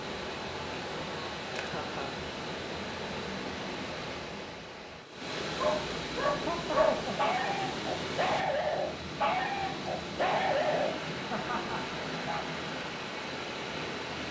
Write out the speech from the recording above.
(no speech)